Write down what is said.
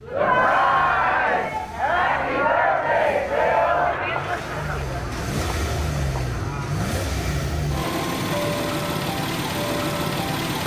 (no speech)